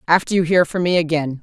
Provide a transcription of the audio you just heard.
after you hear from me again.